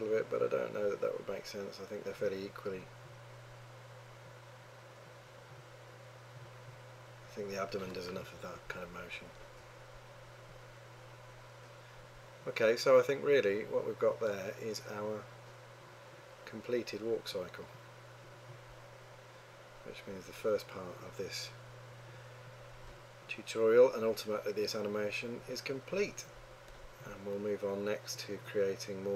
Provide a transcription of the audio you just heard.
of it, but I don't know that would make sense. I think they're fairly equally. I think the abdomen does enough of that kind of motion. Okay, so I think really what we've got there is our completed walk cycle, which means the first part of this tutorial and ultimately this animation is complete, and we'll move on next to creating more